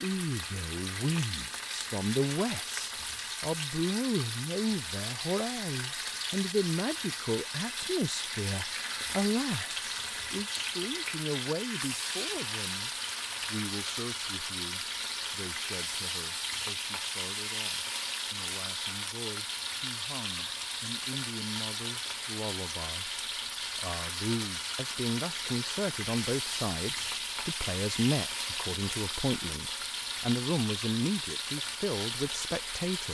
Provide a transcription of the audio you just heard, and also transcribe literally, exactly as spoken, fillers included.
Eager winds from the west are blowing over Horai, and the magical atmosphere, alas, is shrinking away before them. We will search with you, they said to her as she started off. In a laughing voice, she hummed an Indian mother's lullaby. Our rules has been thus concerted on both sides. The players met according to appointment, and the room was immediately filled with spectators.